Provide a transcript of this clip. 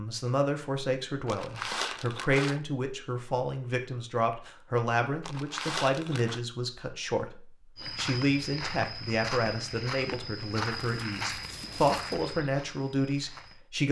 The mother forsakes her dwelling, her crater into which her falling victims dropped, her labyrinth in which the flight of the midges was cut short. She leaves intact the apparatus that enabled her to live at her ease. Thoughtful of her natural duties,